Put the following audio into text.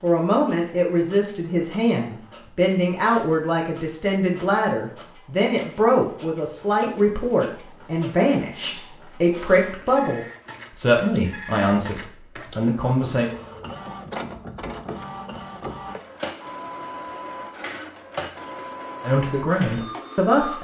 For a moment it resisted his hand, bending outward like a distended bladder. Then it broke with a slight report and vanished, a pricked bubble. "Certainly," I answered, and the conversation... onto the ground. Of us